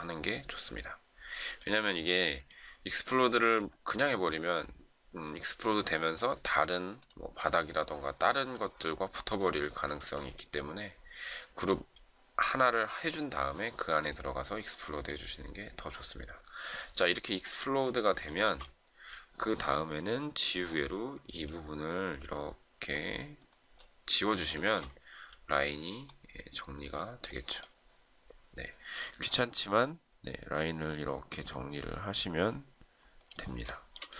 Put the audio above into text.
하는 게 좋습니다. 왜냐면 이게 익스플로드를 그냥 해버리면 익스플로드 되면서 다른 뭐 바닥이라던가 다른 것들과 붙어버릴 가능성이 있기 때문에 그룹 하나를 해준 다음에 그 안에 들어가서 익스플로드 해주시는 게 더 좋습니다. 자, 이렇게 익스플로드가 되면 그 다음에는 지우개로 이 부분을 이렇게 지워주시면 라인이 정리가 되겠죠. 네, 귀찮지만 네, 라인을 이렇게 정리를 하시면 됩니다.